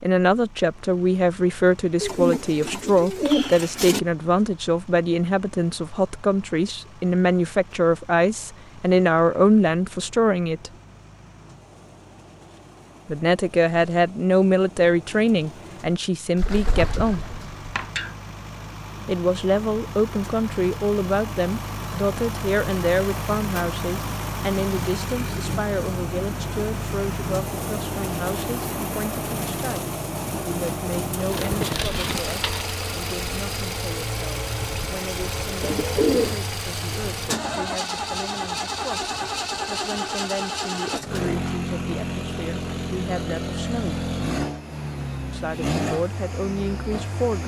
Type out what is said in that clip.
In another chapter we have referred to this quality of straw that is taken advantage of by the inhabitants of hot countries in the manufacture of ice and in our own land for storing it. But Netteke had no military training and she simply kept on. It was level, open country all about them, dotted here and there with farmhouses, and in the distance the spire of a village church rose above the clustering houses and pointed to the sky. You have made no end of trouble for us, and did nothing for yourself. When it is condensed on the surface of the earth, we have the phenomenon of frost, but when condensed in the upper regions of the atmosphere, we have that of snow. The side of the board had only increased 4 degrees.